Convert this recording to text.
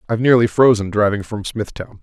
I've nearly frozen driving from Smithtown.